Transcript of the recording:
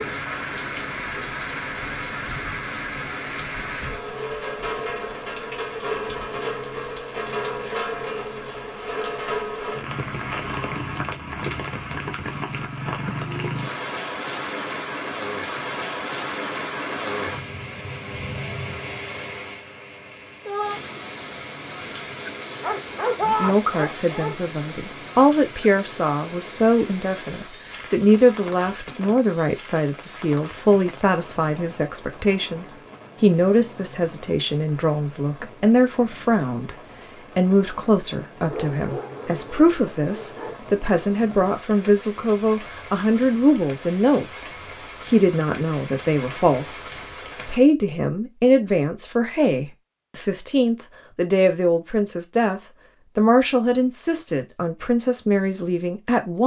No carts had been provided. All that Pierre saw was so indefinite that neither the left nor the right side of the field fully satisfied his expectations. He noticed this hesitation in Dron's look, and therefore frowned, and moved closer up to him. As proof of this, the peasant had brought from Visloukhovo 100 rubles in notes. He did not know that they were false, paid to him in advance for hay. The 15th, the day of the old prince's death, the Marshal had insisted on Princess Mary's leaving at once